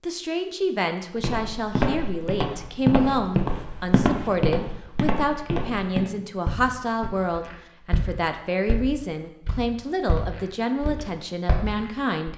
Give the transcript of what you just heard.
The strange event which I shall here relate came alone, unsupported, without companions into a hostile world, and for that very reason claimed little of the general attention of mankind.